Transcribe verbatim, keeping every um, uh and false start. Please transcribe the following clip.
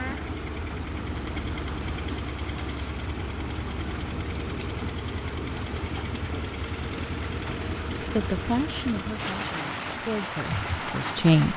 But the fashion of her garden towards her was changed.